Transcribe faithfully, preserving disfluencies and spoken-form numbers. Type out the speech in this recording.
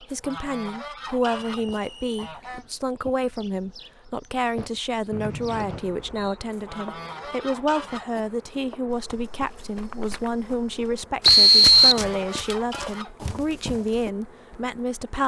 His companion, whoever he might be, had slunk away from him, not caring to share the notoriety which now attended him. It was well for her that he who was to be captain was one whom she respected as thoroughly as she loved him. Reaching the inn, met Mister Pal